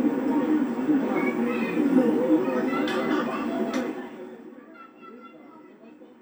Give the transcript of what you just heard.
(no speech)